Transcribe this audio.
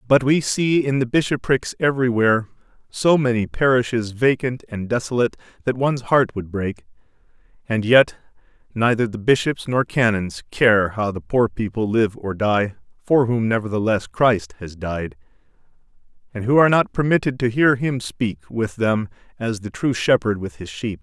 But we see in the bishoprics everywhere so many parishes vacant and desolate that one's heart would break. And yet neither the bishops nor canons care how the poor people live or die, for whom nevertheless Christ has died, and who are not permitted to hear him speak with them as the true shepherd with his sheep.